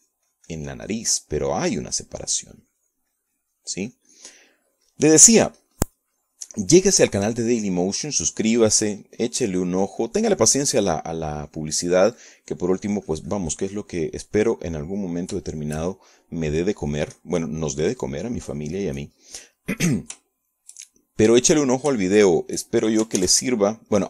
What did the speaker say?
en la nariz, pero hay una separación. ¿Sí? Le decía, lléguese al canal de Dailymotion, suscríbase, échele un ojo, téngale paciencia a la publicidad, que por último, pues vamos, que es lo que espero en algún momento determinado me dé de comer, bueno, nos dé de comer a mi familia y a mí. Pero échale un ojo al video, espero yo que les sirva. Bueno,